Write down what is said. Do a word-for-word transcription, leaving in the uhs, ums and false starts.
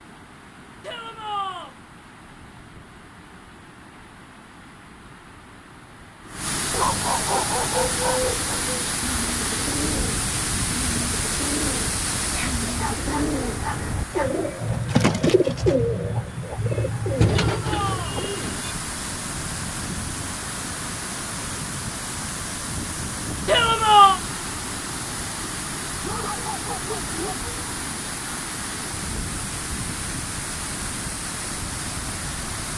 Kill them all!